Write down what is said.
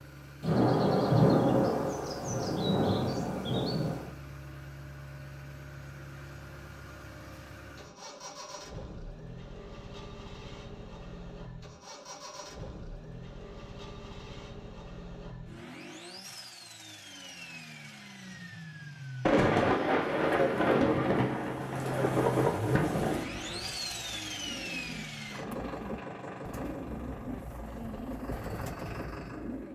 (no speech)